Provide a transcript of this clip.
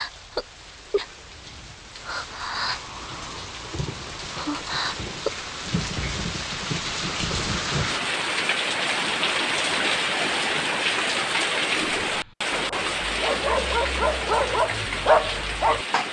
(no speech)